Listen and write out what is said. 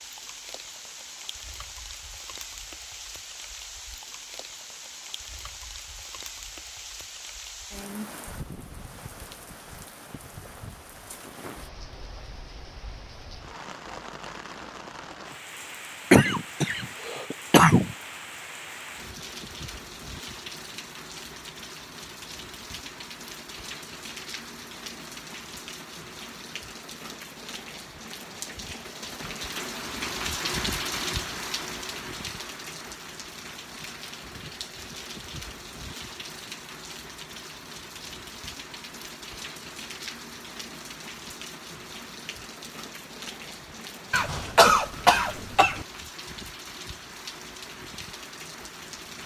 (no speech)